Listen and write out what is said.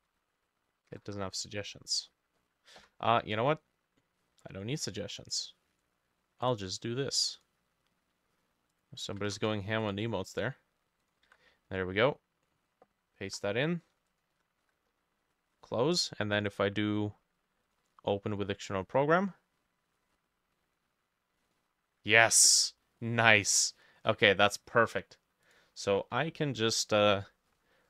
It doesn't have suggestions. You know what? I don't need suggestions. I'll just do this. Somebody's going ham on the emotes there. There we go. Paste that in. Close. And then if I do open with external program. Yes! Nice! Okay, that's perfect. So I can just